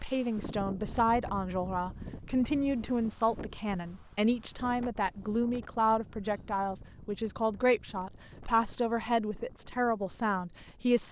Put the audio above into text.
paving stone beside Enjolras continued to insult the cannon, and each time that gloomy cloud of projectiles which is called grape shot passed overhead with its terrible sound, he